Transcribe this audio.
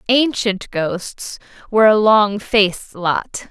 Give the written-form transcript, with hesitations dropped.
Ancient ghosts were a long-faced lot.